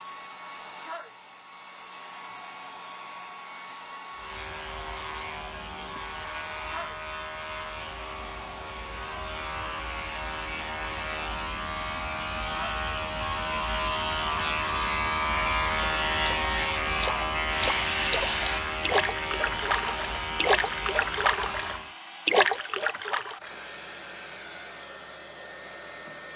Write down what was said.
(no speech)